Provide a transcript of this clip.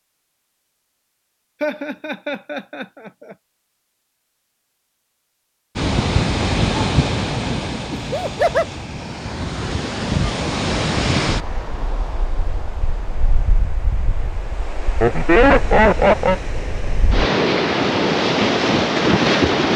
(no speech)